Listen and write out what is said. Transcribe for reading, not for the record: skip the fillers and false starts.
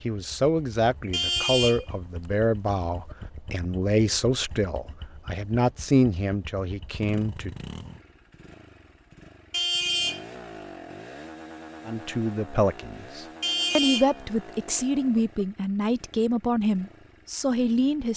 He was so exactly the color of the bare bough, and lay so still. I had not seen him till he came unto the pelicans. Then he wept with exceeding weeping, and night came upon him. So he leaned his